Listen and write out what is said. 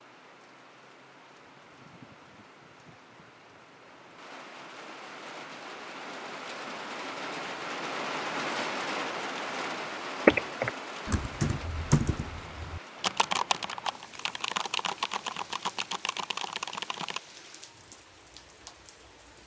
(no speech)